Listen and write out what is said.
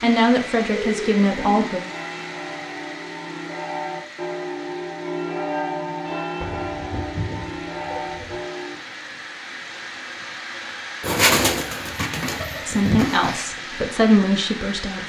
And now that Frederick has given up all hope, something else, but suddenly she burst out.